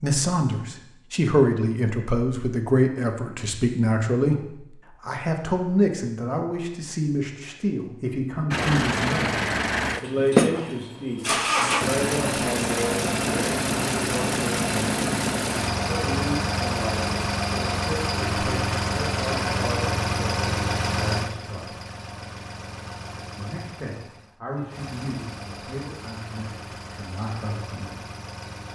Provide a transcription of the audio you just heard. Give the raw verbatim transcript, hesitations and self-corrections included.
"Miss Saunders," she hurriedly interposed with a great effort to speak naturally, "I have told Nixon that I wish to see Mister Steele if he comes in this morning." The lady to speak. The next day, I received the news of the paper and my brother.